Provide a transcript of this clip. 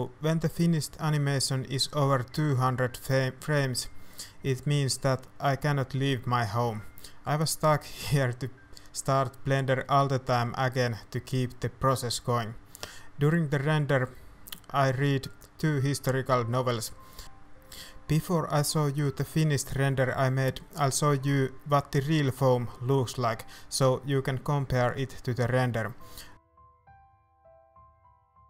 When the finished animation is over 200 frames, it means that I cannot leave my home. I was stuck here to start Blender all the time again to keep the process going. During the render, I read 2 historical novels. Before I show you the finished render I made, I'll show you what the real foam looks like, so you can compare it to the render.